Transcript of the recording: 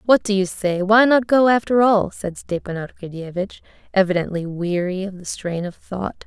"What do you say? Why not go after all?" said Stepan Arkadyevitch, evidently weary of the strain of thought.